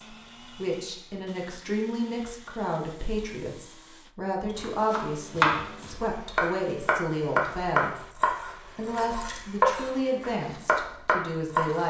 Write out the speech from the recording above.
which, in an extremely mixed crowd of patriots, rather too obviously swept away silly old fads, and left the truly advanced to do as they liked.